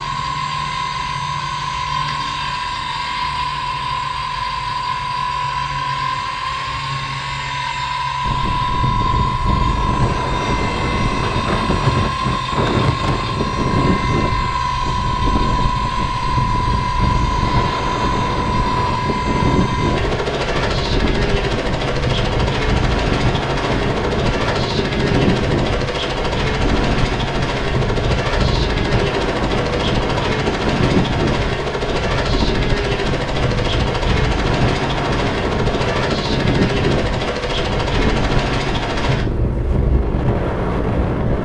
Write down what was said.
(no speech)